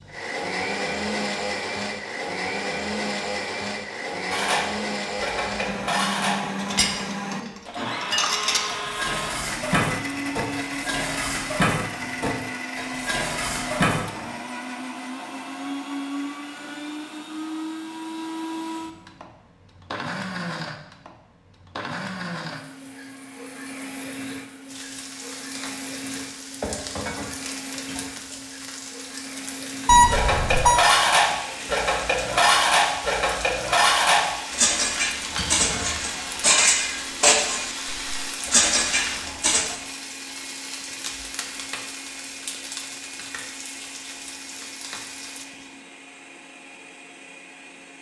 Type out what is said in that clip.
(no speech)